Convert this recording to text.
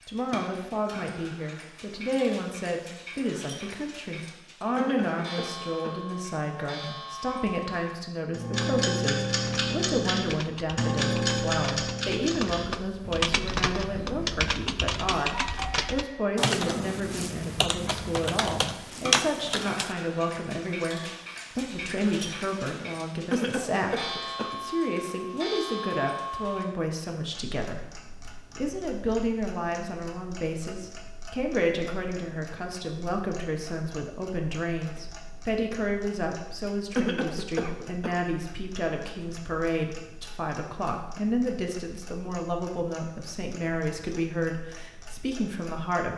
Tomorrow the fog might be here, but today one said, it is like the country. Arm in arm we strolled in the side garden, stopping at times to notice the crocuses. What to wonder when the daffodils would flower. They even welcomed those boys who were neither wet nor quirky, but odd. Those boys who had never been in a public school at all, and such did not find a welcome everywhere. Don't betray me to Herbert, or I'll give us the sack. Seriously, what is the good of throwing boys so much together? Isn't it building their lives on a wrong basis? Cambridge, according to her custom, welcomed her sons with open drains. Betty Curry was up, so was Trinity Street, and navvies peeped out of King's Parade at 5 o'clock, and in the distance the more lovable note of St. Mary's could be heard, speaking from the heart of